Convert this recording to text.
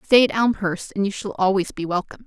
Stay at Elmhurst, and you shall always be welcome.